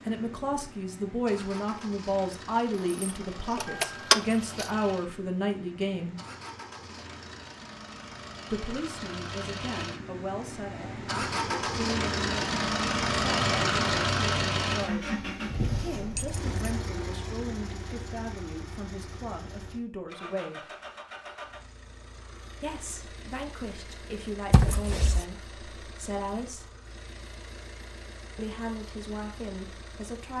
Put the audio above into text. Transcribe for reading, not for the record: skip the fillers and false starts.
and at McCloskey's the boys were knocking the balls idly into the pockets against the hour for the nightly game. The policeman was again a well-set-up, came just as Renton was strolling into Fifth Avenue from his club a few doors away. "Yes, vanquished, if you like to call it so," said Alice. He handed his wife in as a trifle